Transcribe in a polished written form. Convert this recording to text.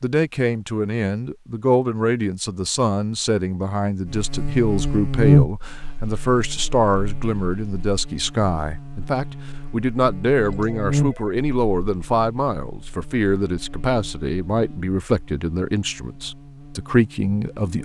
The day came to an end. The golden radiance of the sun setting behind the distant hills grew pale, and the first stars glimmered in the dusky sky. In fact, we did not dare bring our swooper any lower than 5 miles, for fear that its capacity might be reflected in their instruments. The creaking of the